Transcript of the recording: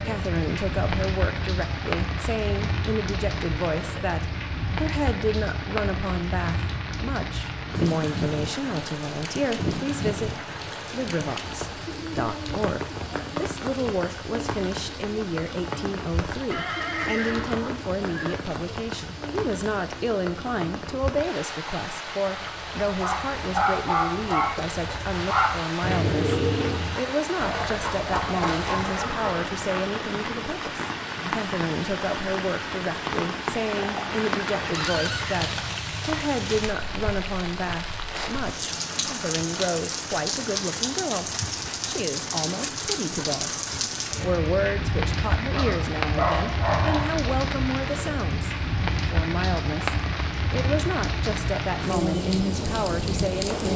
Catherine took up her work directly, saying in a dejected voice that her head did not run upon Bath much. For more information or to volunteer, please visit LibriVox.org. This little work was finished in the year 1803 and intended for immediate publication. He was not ill inclined to obey this request, for though his heart was greatly relieved by such unlooked-for mildness, it was not just at that moment in his power to say anything to the purpose. Catherine took up her work directly, saying in a dejected voice that her head did not run upon Bath much. Catherine grows quite a good-looking girl. She is almost pretty today, were words which caught her ears now and then, and how welcome were the sounds! For mildness, it was not just at that moment in his power to say anything